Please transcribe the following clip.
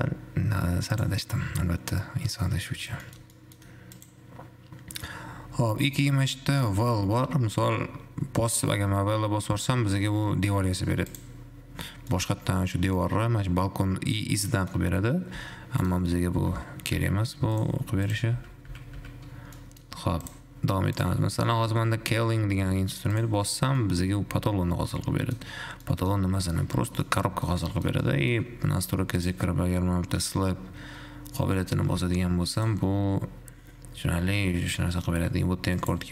Albatta, insonda shuchi. Xo'p, ikki yo'nalishda val bor. Misol, bosib agar mobilda bosarsam, bizga bu devor yasab beradi. Boshqatdan shu devorni, mana shu balkon izidan qilib beradi. Ammo bizga bu kerak emas, bu qilib berishi. Xo'p, davom etamiz. Masalan, hozir menda Kaling degan instrument bossam, bizga u patolonni hosil qilib beradi. Patolonni masalan, просто korobka hosil qilib beradi. Настройкаga kirib agar men bitta slab qobiliyatini bosadigan bo'lsam, bu tushunarli shu narsa qilib beradi. Bu temp